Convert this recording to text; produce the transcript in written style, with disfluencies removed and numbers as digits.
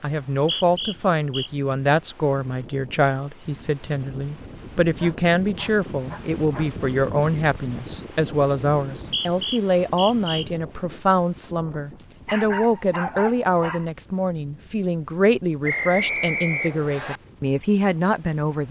"I have no fault to find with you on that score, my dear child," he said tenderly. "But if you can be cheerful, it will be for your own happiness as well as ours." Elsie lay all night in a profound slumber, and awoke at an early hour the next morning, feeling greatly refreshed and invigorated. If he had not been over